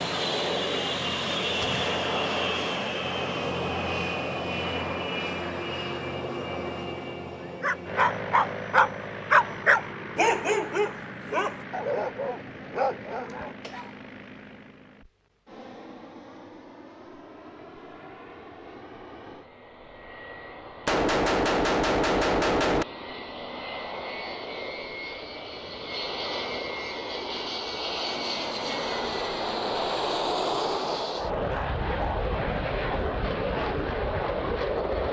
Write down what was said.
(no speech)